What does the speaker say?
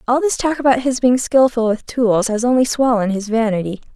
All this talk about his being skillful with tools has only swollen his vanity.